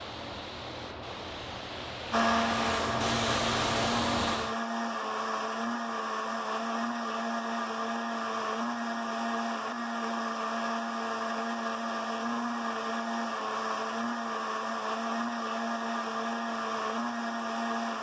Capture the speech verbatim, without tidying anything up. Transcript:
(no speech)